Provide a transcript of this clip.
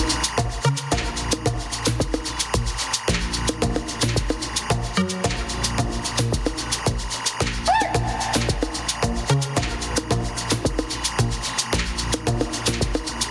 (no speech)